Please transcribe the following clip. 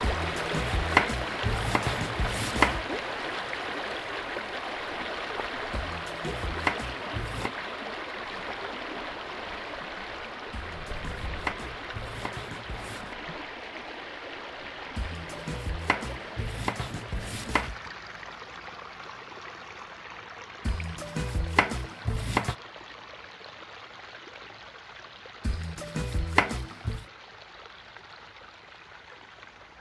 (no speech)